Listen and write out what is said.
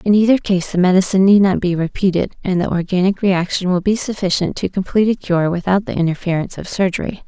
In either case, the medicine need not be repeated, and the organic reaction will be sufficient to complete a cure without the interference of surgery.